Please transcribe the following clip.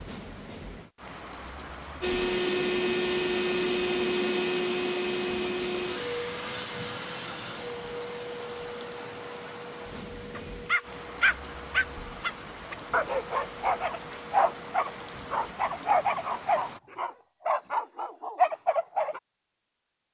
(no speech)